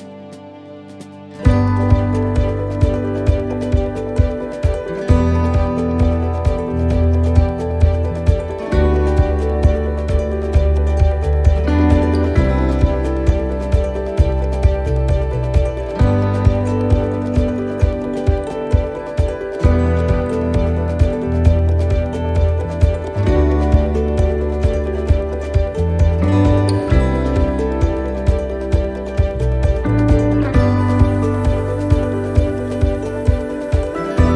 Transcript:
(no speech)